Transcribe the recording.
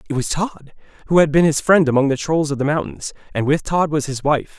It was Todd, who had been his friend among the trolls of the mountains, and with Todd was his wife,